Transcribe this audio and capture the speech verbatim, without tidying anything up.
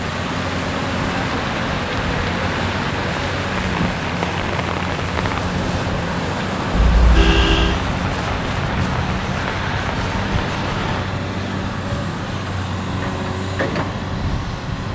(no speech)